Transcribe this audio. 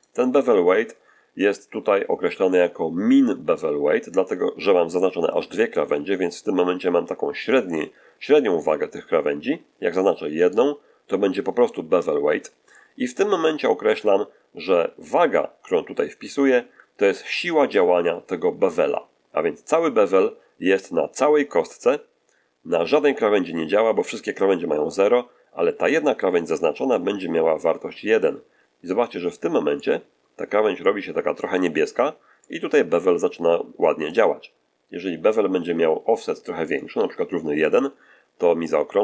Ten bevel weight jest tutaj określony jako min bevel weight, dlatego że mam zaznaczone aż 2 krawędzie, więc w tym momencie mam taką średnią wagę tych krawędzi. Jak zaznaczę jedną, to będzie po prostu bevel weight. I w tym momencie określam, że waga, którą tutaj wpisuję, to jest siła działania tego bewela. A więc cały bewel jest na całej kostce, na żadnej krawędzi nie działa, bo wszystkie krawędzie mają 0, ale ta jedna krawędź zaznaczona będzie miała wartość 1. I zobaczcie, że w tym momencie ta krawędź robi się taka trochę niebieska i tutaj bewel zaczyna ładnie działać. Jeżeli bewel będzie miał offset trochę większy, na przykład równy 1, to mi zaokrągla